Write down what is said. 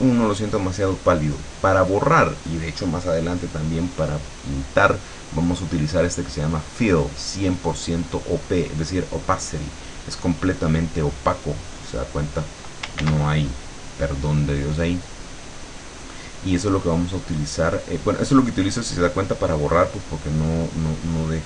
uno lo siente demasiado pálido. Para borrar, y de hecho más adelante también para pintar, vamos a utilizar este que se llama Fill 100% OP, es decir, Opacity. Es completamente opaco, se da cuenta, no hay perdón de Dios ahí. Y eso es lo que vamos a utilizar, bueno, eso es lo que utilizo, si se da cuenta, para borrar, pues porque no deja